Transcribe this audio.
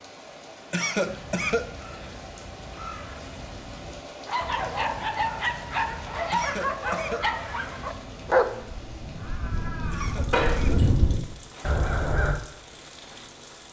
(no speech)